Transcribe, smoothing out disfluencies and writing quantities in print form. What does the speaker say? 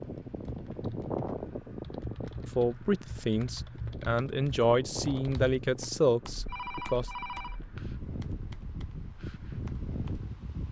for pretty things and enjoyed seeing delicate silks cost